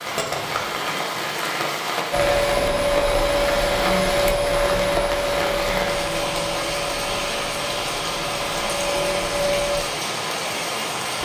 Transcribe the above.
(no speech)